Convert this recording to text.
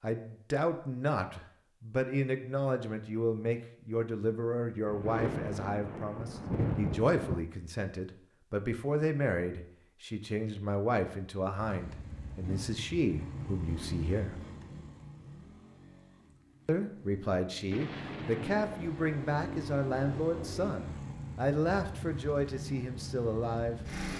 I doubt not, but in acknowledgment you will make your deliverer your wife as I have promised. He joyfully consented, but before they married, she changed my wife into a hind, and this is she whom you see here. Replied she, the calf you bring back is our landlord's son. I laughed for joy to see him still alive.